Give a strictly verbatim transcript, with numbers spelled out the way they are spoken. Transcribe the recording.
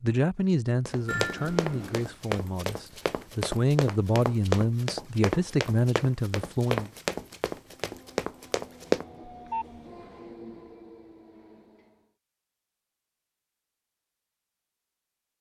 The Japanese dances are charmingly graceful and modest. The swaying of the body and limbs, the artistic management of the flowing...